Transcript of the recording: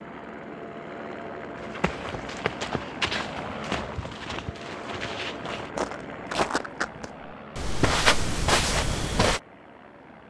(no speech)